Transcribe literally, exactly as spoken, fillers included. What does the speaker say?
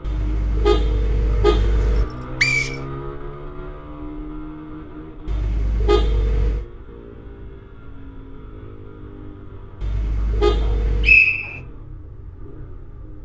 (no speech)